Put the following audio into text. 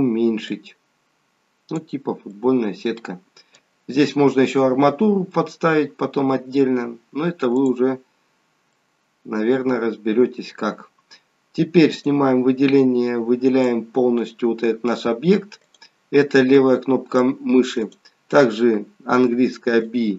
уменьшить. Вот типа футбольная сетка. Здесь можно еще арматуру подставить потом отдельно. Но это вы уже, наверное, разберетесь как. Теперь снимаем выделение. Выделяем полностью вот этот наш объект. Это левая кнопка мыши. Также английская B